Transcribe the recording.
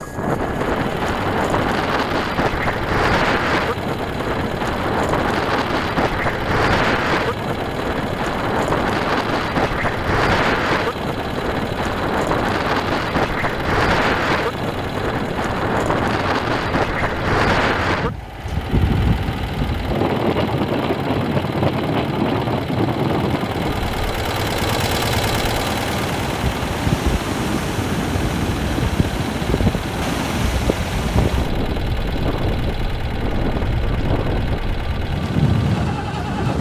(no speech)